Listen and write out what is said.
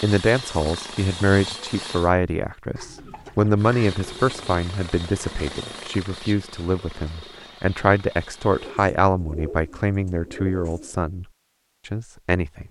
In the dance halls, he had married a cheap variety actress. When the money of his first find had been dissipated, she refused to live with him, and tried to extort high alimony by claiming their 2-year-old son. Anything.